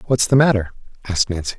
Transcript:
"What's the matter?" asked Nancy.